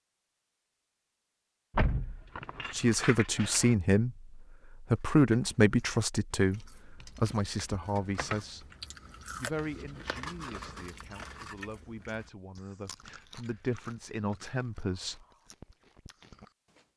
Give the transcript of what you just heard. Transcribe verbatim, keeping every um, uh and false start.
She has hitherto seen him. Her prudence may be trusted to, as my sister Harvey says. You very ingeniously account for the love we bear to one another from the difference in our tempers.